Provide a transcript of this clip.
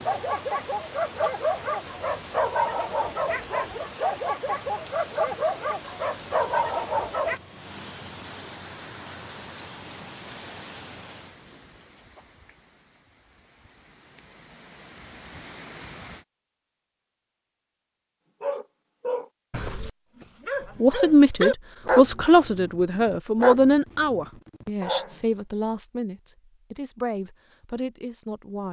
Was admitted was closeted with her for more than an hour. Yes, save at the last minute. It is brave, but it is not wise.